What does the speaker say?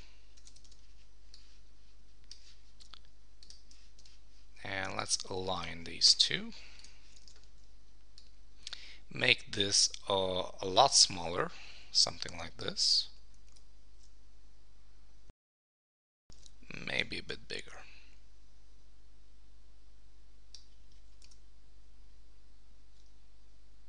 And let's align these two. Make this a lot smaller, something like this. Maybe a bit bigger.